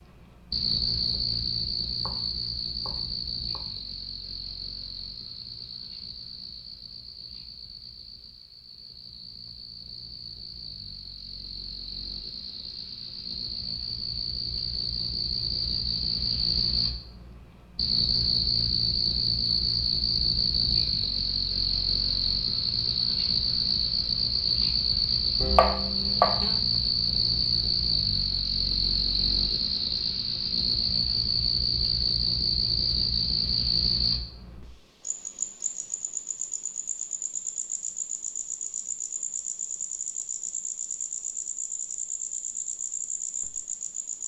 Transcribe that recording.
(no speech)